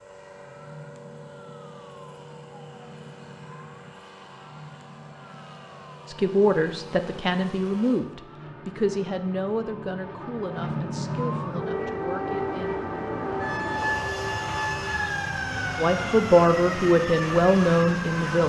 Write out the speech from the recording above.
Give orders that the cannon be removed, because he had no other gunner cool enough and skillful enough to work it in. Wife of a barber who had been well known in the village.